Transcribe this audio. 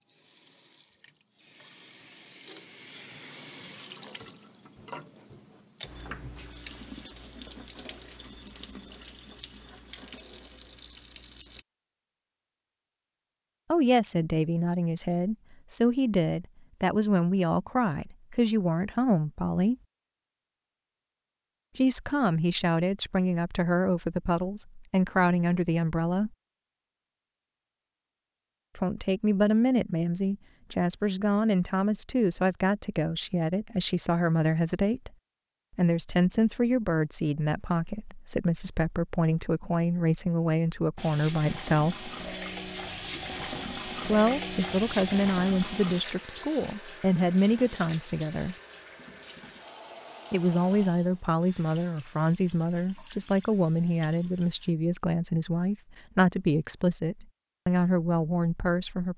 "Oh, yes," said Davy, nodding his head. "So he did. That was when we all cried, 'cause you weren't home, Polly." "Please come," he shouted, springing up to her over the puddles, and crowding under the umbrella. "'Twon't take me but a minute, Mamsie. Jasper's gone, and Thomas too, so I've got to go," she added, as she saw her mother hesitate. "And there's 10 cents for your bird seed in that pocket," said Mrs. Pepper, pointing to a coin racing away into a corner by itself. "Well, this little cousin and I went to the district school, and had many good times together. It was always either Polly's mother or Phronsie's mother, just like a woman," he added, with a mischievous glance at his wife, not to be explicit, pulling out her well-worn purse from her